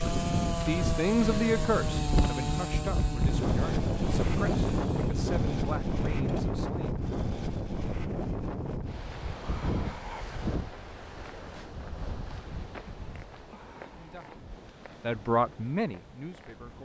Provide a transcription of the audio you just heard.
These things of the accursed have been hushed up or disregarded, suppressed like the 7 black rains of sleep. That brought many newspaper